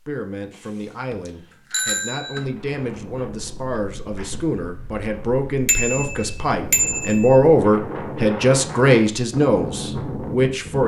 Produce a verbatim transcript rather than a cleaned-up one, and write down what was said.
experiment from the island had not only damaged one of the spars of the schooner, but had broken Panofka's pipe, and moreover had just grazed his nose, which for